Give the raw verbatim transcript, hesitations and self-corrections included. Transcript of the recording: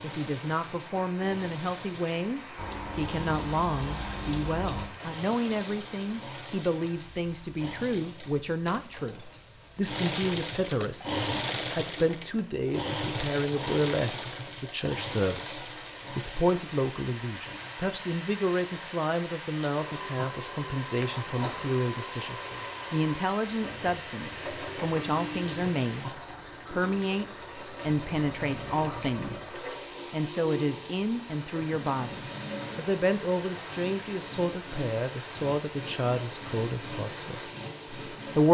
If he does not perform them in a healthy way, he cannot long be well. Not knowing everything, he believes things to be true which are not true. This ingenious satirist had spent two days preparing a burlesque for church service, with pointed local illusion. Perhaps the invigorating climate of the mountain camp was compensation for material deficiency. The intelligent substance from which all things are made permeates and penetrates all things, and so it is in and through your body. As they bent over the strangely assorted pair, they saw that the child was cold and phosphorus.